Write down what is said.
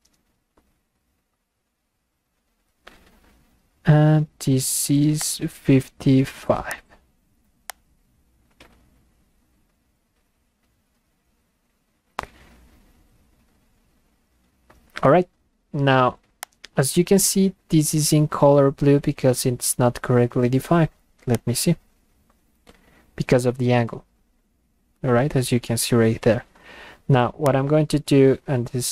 And this is 55. Alright, now as you can see, this is in color blue because it's not correctly defined. Let me see. Because of the angle. Alright, as you can see right there. Now what I'm going to do, and this